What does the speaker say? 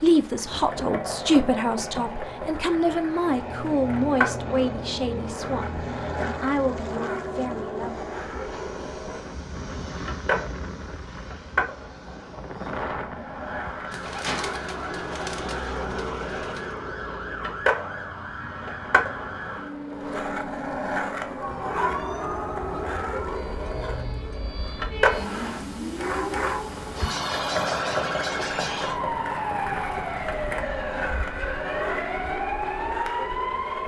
Leave this hot old stupid housetop and come live in my cool, moist, wavy, shady swamp, and I will be your very lover.